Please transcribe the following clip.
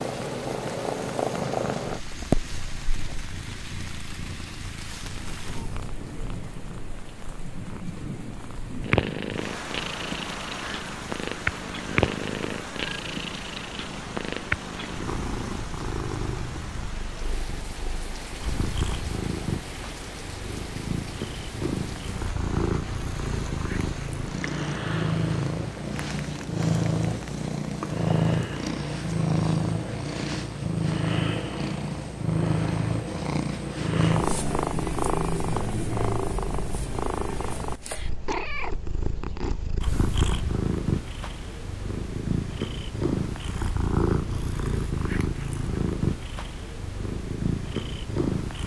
(no speech)